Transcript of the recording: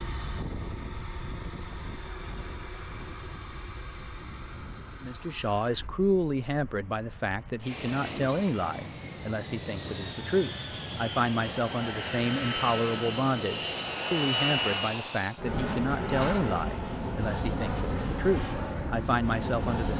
Mr. Shaw is cruelly hampered by the fact that he cannot tell any lie unless he thinks it is the truth. I find myself under the same intolerable bondage, cruelly hampered by the fact that he cannot tell any lie unless he thinks it is the truth. I find myself under the